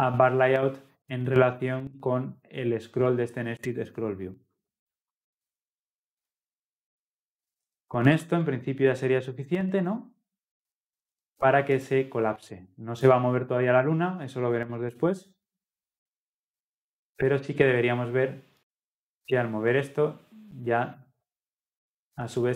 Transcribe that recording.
bar layout en relación con el scroll de este Nested Scroll View. Con esto, en principio, ya sería suficiente, ¿no? Para que se colapse. No se va a mover todavía la luna, eso lo veremos después. Pero sí que deberíamos ver que al mover esto, ya a su vez